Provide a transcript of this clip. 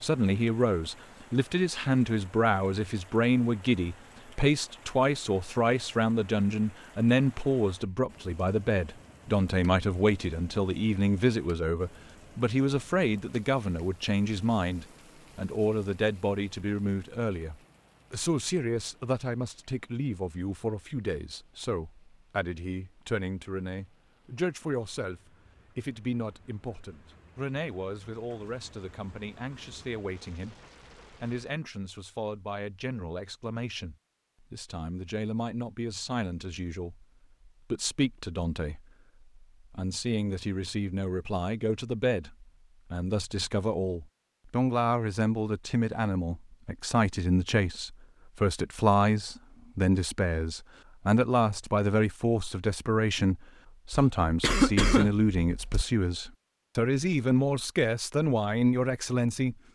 Suddenly he arose, lifted his hand to his brow as if his brain were giddy, paced twice or thrice round the dungeon, and then paused abruptly by the bed. Dante might have waited until the evening visit was over, but he was afraid that the governor would change his mind and order the dead body to be removed earlier. "So serious that I must take leave of you for a few days. So," added he, turning to Renée, "judge for yourself, if it be not important." Renée was, with all the rest of the company, anxiously awaiting him, and his entrance was followed by a general exclamation. This time the jailer might not be as silent as usual, but speak to Dante, and seeing that he received no reply, go to the bed, and thus discover all. Danglars resembled a timid animal, excited in the chase. First it flies, then despairs, and at last, by the very force of desperation, sometimes succeeds in eluding its pursuers. "There is even more scarce than wine, your Excellency,"